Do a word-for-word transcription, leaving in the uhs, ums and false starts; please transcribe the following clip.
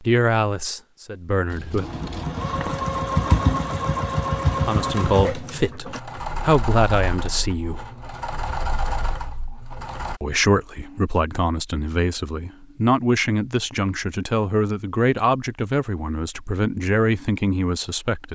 "Dear Alice," said Bernard, who Conniston called "Fit, how glad I am to see you." "Shortly," replied Conniston, evasively, not wishing at this juncture to tell her that the great object of everyone was to prevent Jerry thinking he was suspected.